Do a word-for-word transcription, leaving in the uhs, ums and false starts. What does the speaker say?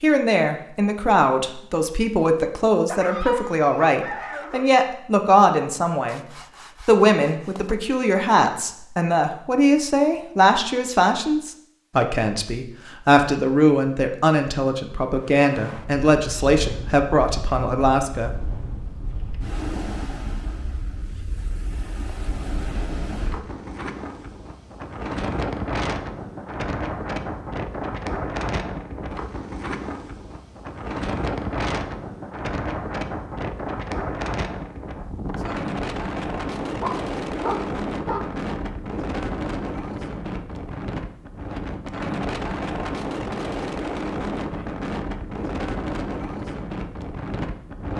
Here and there, in the crowd, those people with the clothes that are perfectly all right, and yet look odd in some way. The women with the peculiar hats, and the, what do you say, last year's fashions? I can't be. After the ruin their unintelligent propaganda and legislation have brought upon Alaska.